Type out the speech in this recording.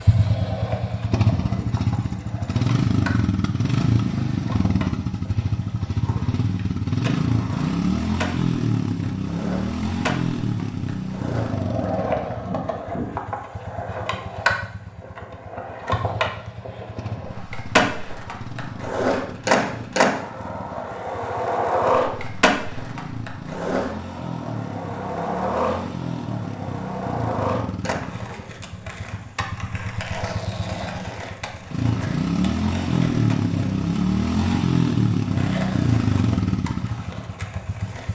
(no speech)